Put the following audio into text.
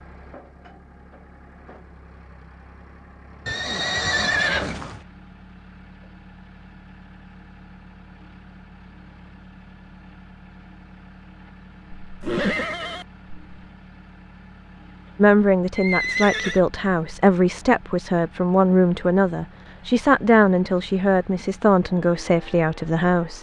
Remembering that in that slightly built house every step was heard from one room to another, she sat down until she heard Mrs. Thornton go safely out of the house.